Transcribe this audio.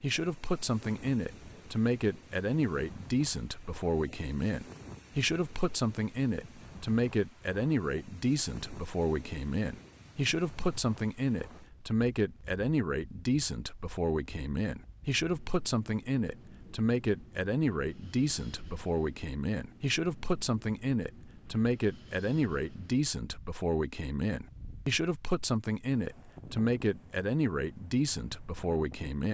He should have put something in it, to make it, at any rate, decent before we came in. He should have put something in it, to make it, at any rate, decent before we came in. He should have put something in it, to make it, at any rate, decent before we came in. He should have put something in it, to make it, at any rate, decent before we came in. He should have put something in it, to make it, at any rate, decent before we came in. He should have put something in it, to make it, at any rate, decent before we came in.